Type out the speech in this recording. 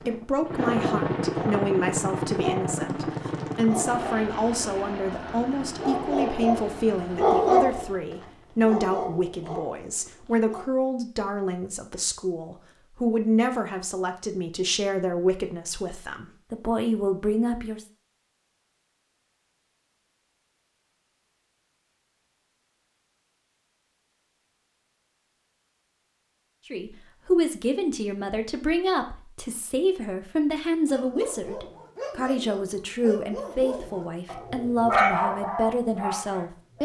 It broke my heart knowing myself to be innocent, and suffering also under the almost equally painful feeling that the other three, no doubt wicked boys, were the curled darlings of the school, who would never have selected me to share their wickedness with them. The boy will bring up your... who is given to your mother to bring up, to save her from the hands of a wizard. Khadija was a true and faithful wife and loved Muhammad better than herself.